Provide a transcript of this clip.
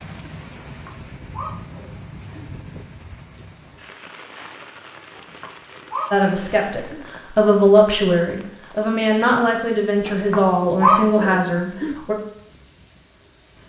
That of a skeptic, of a voluptuary, of a man not likely to venture his all on a single hazard, or